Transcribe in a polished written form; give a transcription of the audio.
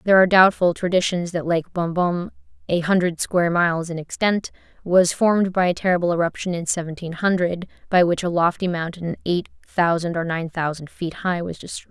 There are doubtful traditions that Lake Bombom, 100 square miles in extent, was formed by a terrible eruption in 1700, by which a lofty mountain 8,000 or 9,000 feet high was destroyed.